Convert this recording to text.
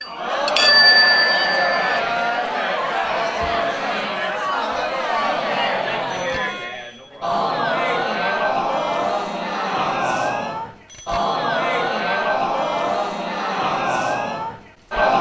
(no speech)